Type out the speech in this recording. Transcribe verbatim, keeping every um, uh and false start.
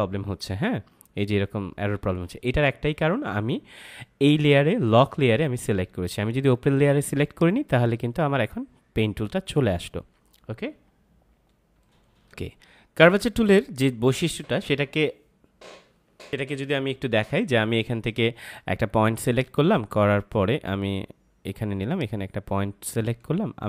Problem হচ্ছে, হ্যাঁ এই যে এরকম এরর প্রবলেম হচ্ছে, এটার একটাই কারণ আমি এই লেয়ারে লক লেয়ারে আমি সিলেক্ট করেছি। আমি যদি ওপেন লেয়ারে সিলেক্ট করিনি তাহলে কিন্তু আমার এখন পেইন টুলটা চলে আসলো। ওকে ওকে কার্ভেচার টুলের যে বৈশিষ্ট্যটা সেটাকে সেটাকে যদি আমি একটু দেখাই, যে আমি এখান থেকে একটা পয়েন্ট সিলেক্ট করলাম, করার পরে আমি এখানে নিলাম, এখানে একটা পয়েন্ট সিলেক্ট করলাম,